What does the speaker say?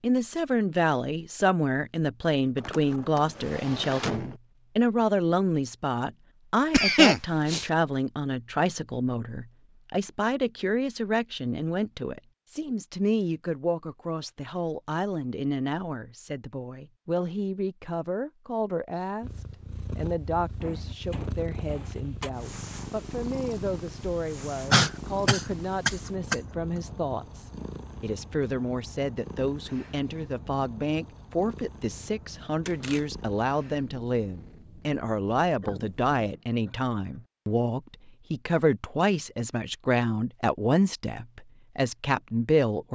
In the Severn Valley, somewhere in the plain between Gloucester and Cheltenham, in a rather lonely spot, at that time travelling on a tricycle motor, I spied a curious erection and went to it. "Seems to me you could walk across the whole island in an hour," said the boy. "Will he recover?" Calder asked, and the doctors shook their heads in doubt. But familiar though the story was, Calder could not dismiss it from his thoughts. It is furthermore said that those who enter the Fog Bank forfeit the 600 years allowed them to live, and are liable to die at any time. Walked, he covered twice as much ground at one step as Captain Bill